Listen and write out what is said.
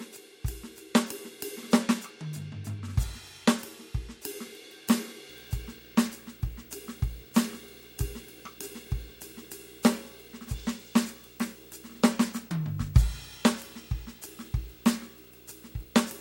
(no speech)